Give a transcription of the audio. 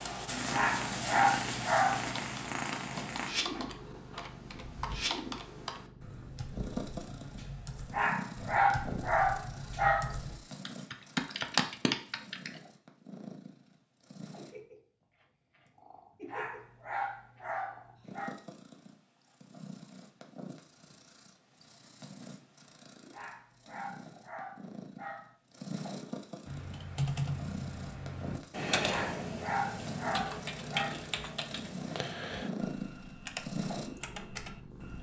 (no speech)